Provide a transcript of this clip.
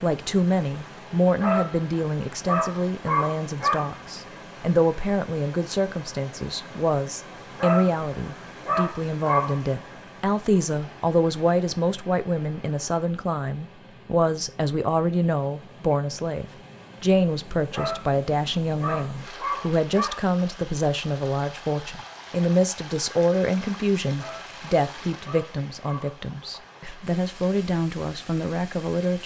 Like too many, Morton had been dealing extensively in lands and stocks, and though apparently in good circumstances, was, in reality, deeply involved in debt. Althesa, although as white as most white women in a southern clime, was, as we already know, born a slave. Jane was purchased by a dashing young man who had just come into the possession of a large fortune. In the midst of disorder and confusion, death heaped victims on victims. That has floated down to us from the wreck of a literature